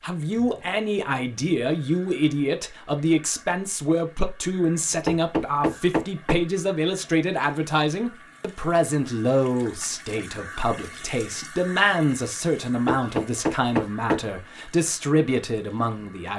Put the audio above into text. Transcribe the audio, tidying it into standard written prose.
Have you any idea, you idiot, of the expense we're put to in setting up our 50 pages of illustrated advertising? The present low state of public taste demands a certain amount of this kind of matter distributed among the